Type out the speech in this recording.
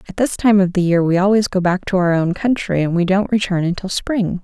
At this time of the year, we always go back to our own country and we don't return until spring.